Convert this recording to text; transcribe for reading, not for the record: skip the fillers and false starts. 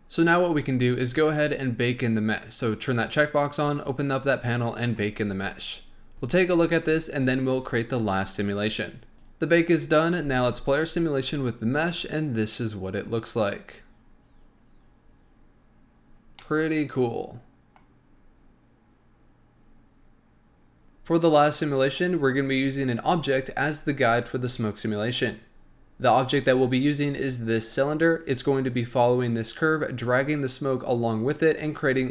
So now what we can do is go ahead and bake in the mesh. So turn that checkbox on, open up that panel, and bake in the mesh. We'll take a look at this and then we'll create the last simulation. The bake is done. Now let's play our simulation with the mesh, and this is what it looks like. Pretty cool. For the last simulation, we're going to be using an object as the guide for the smoke simulation. The object that we'll be using is this cylinder. It's going to be following this curve, dragging the smoke along with it and creating